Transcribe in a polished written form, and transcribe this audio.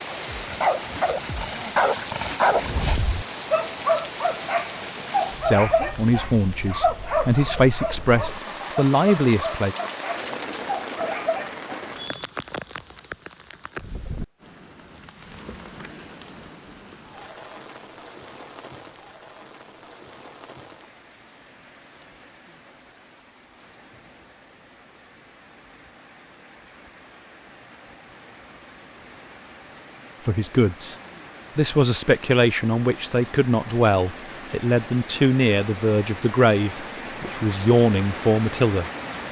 Himself on his haunches, and his face expressed the liveliest pleasure. For his goods. This was a speculation on which they could not dwell. It led them too near the verge of the grave, which was yawning for Matilda.